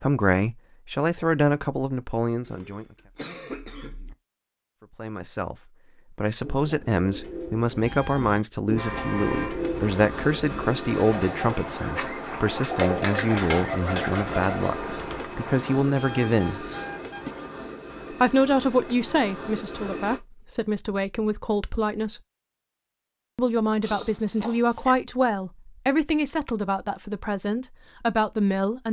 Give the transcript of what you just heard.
Tom Gray. Shall I throw down a couple of Napoleons on joint account for play myself? But I suppose at M's we must make up our minds to lose a few louis. There's that cursed crusty old de Trumpetson, persisting, as usual, in his run of bad luck, because he will never give in. I've no doubt of what you say, Mrs. Tulliver, said Mr. Wakem with cold politeness. Trouble your mind about business until you are quite well. Everything is settled about that for the present, about the mill and